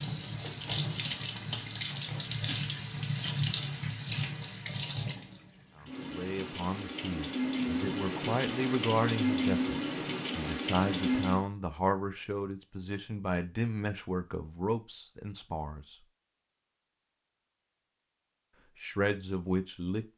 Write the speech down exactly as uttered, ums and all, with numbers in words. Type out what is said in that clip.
Away upon the sea, as it were quietly regarding his vessel, and beside the town the harbour showed its position by a dim meshwork of ropes and spars, shreds of which licked